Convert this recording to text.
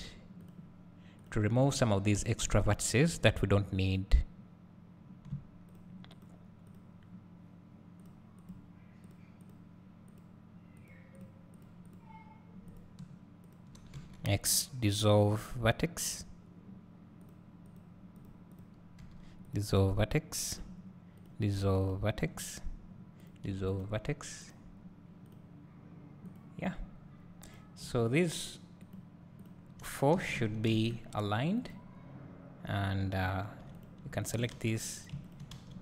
to remove some of these extra vertices that we don't need. Next, dissolve vertex. Dissolve vertex. Dissolve vertex. Dissolve vertex. Yeah. So these 4 should be aligned, and you can select this